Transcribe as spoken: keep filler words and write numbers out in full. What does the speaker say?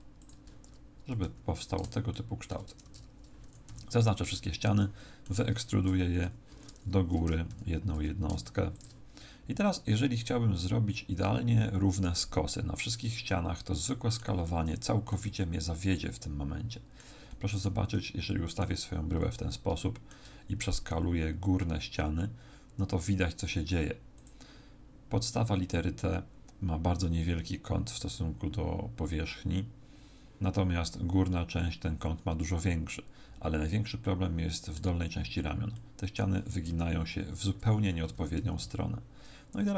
żeby powstał tego typu kształt. Zaznaczę wszystkie ściany, wyekstruduję je do góry jedną jednostkę. I teraz, jeżeli chciałbym zrobić idealnie równe skosy na wszystkich ścianach, to zwykłe skalowanie całkowicie mnie zawiedzie w tym momencie. Proszę zobaczyć, jeżeli ustawię swoją bryłę w ten sposób i przeskaluję górne ściany, no to widać, co się dzieje. Podstawa litery T ma bardzo niewielki kąt w stosunku do powierzchni, natomiast górna część ten kąt ma dużo większy, ale największy problem jest w dolnej części ramion. Te ściany wyginają się w zupełnie nieodpowiednią stronę. No i teraz